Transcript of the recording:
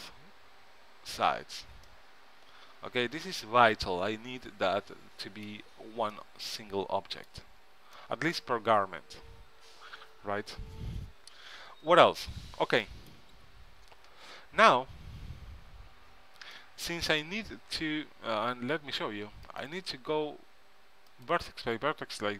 sides. Okay, this is vital. I need that to be one single object, at least per garment, right? What else? Okay, now since I need to and let me show you, I need to go vertex by vertex like